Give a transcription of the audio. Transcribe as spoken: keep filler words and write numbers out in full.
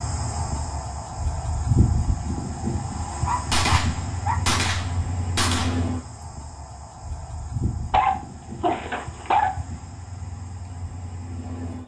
(no speech)